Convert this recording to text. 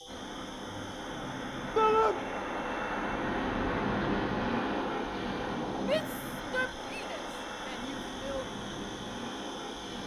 Durun! Mr. Penis, can you still...